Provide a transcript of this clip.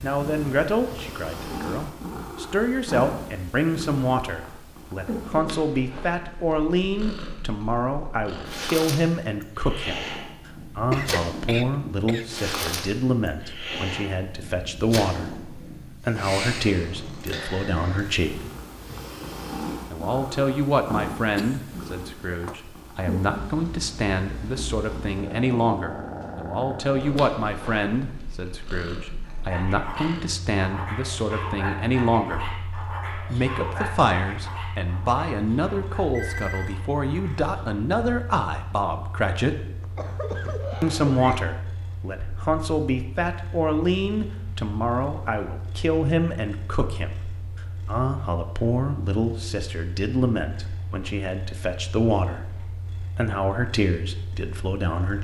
"Now then, Gretel," she cried to the girl, "stir yourself and bring some water. Let Hansel be fat or lean, tomorrow I will kill him and cook him." Ah, how the poor little sister did lament when she had to fetch the water, and how her tears did flow down her cheek. "Now I'll tell you what, my friend," said Scrooge, "I am not going to stand this sort of thing any longer. Now I'll tell you what, my friend," said Scrooge, "I am not going to stand this sort of thing any longer. Make up the fires and buy another coal scuttle before you dot another I, Bob Cratchit. Bring some water. Let Hansel be fat or lean, tomorrow I will kill him and cook him." Ah, how the poor little sister did lament when she had to fetch the water, and how her tears did flow down her